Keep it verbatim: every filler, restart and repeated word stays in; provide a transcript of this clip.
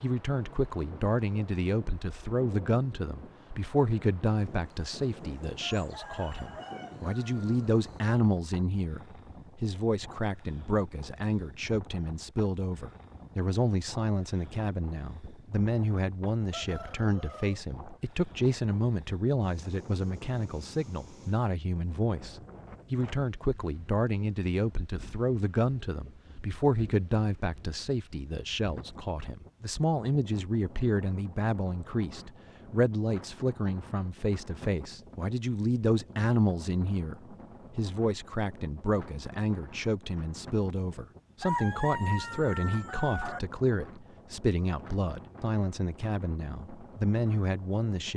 He returned quickly, darting into the open to throw the gun to them. Before he could dive back to safety, the shells caught him. "Why did you lead those animals in here?" His voice cracked and broke as anger choked him and spilled over. There was only silence in the cabin now. The men who had won the ship turned to face him. It took Jason a moment to realize that it was a mechanical signal, not a human voice. He returned quickly, darting into the open to throw the gun to them. Before he could dive back to safety, the shells caught him. The small images reappeared and the babble increased, red lights flickering from face to face. "Why did you lead those animals in here?" His voice cracked and broke as anger choked him and spilled over. Something caught in his throat and he coughed to clear it, spitting out blood. Silence in the cabin now. The men who had won the ship